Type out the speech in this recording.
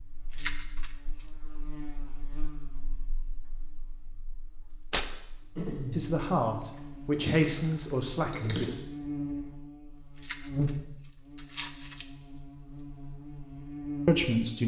It is the heart which hastens or slackens it. Judgments do